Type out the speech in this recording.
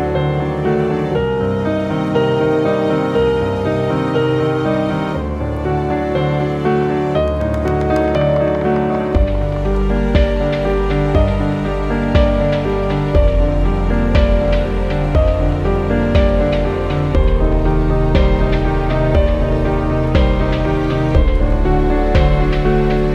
(no speech)